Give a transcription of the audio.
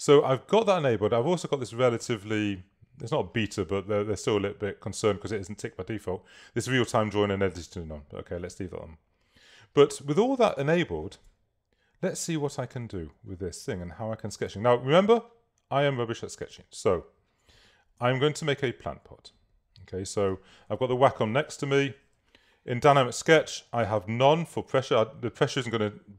So I've got that enabled. I've also got this relatively, it's not beta, but they're still a little bit concerned because it isn't ticked by default. This real-time drawing and editing on. Okay, let's leave that on. But with all that enabled, let's see what I can do with this thing and how I can sketching. Now, remember, I am rubbish at sketching. So I'm going to make a plant pot. Okay, so I've got the Wacom next to me. In Dynamic Sketch, I have none for pressure. The pressure isn't going to